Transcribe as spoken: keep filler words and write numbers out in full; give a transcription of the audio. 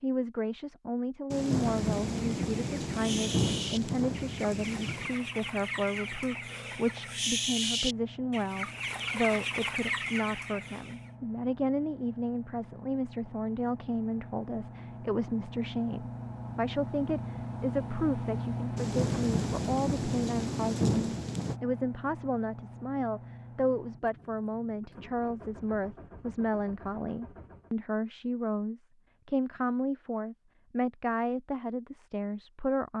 He was gracious only to Lady Morville, who repeated his kindness, intended to show that he was pleased with her for a reproof which became her position well, though it could not hurt him. We met again in the evening, and presently Mister Thorndale came and told us it was Mister Shane. I shall think it is a proof that you can forgive me for all the pain I am causing you. It was impossible not to smile, though it was but for a moment. Charles's mirth was melancholy. And her, she rose, came calmly forth, met Guy at the head of the stairs, put her